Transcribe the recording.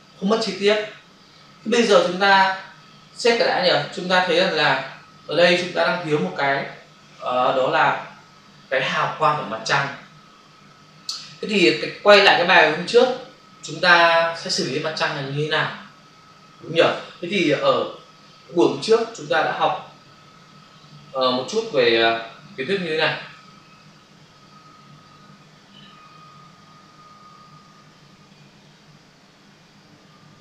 không mất chi tiết. Bây giờ chúng ta check cái đã nhỉ, chúng ta thấy rằng là ở đây chúng ta đang thiếu một cái đó là cái hào quang của mặt trăng. Thế thì quay lại cái bài hôm trước, chúng ta sẽ xử lý mặt trăng là như thế nào, đúng nhỉ? Thế thì ở buổi hôm trước chúng ta đã học một chút về kiến thức như thế này.